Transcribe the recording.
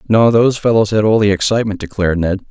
No, those fellows had all the excitement, declared Ned.